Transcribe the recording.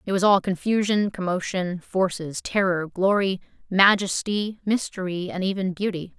It was all confusion, commotion, forces, terror, glory, majesty, mystery, and even beauty.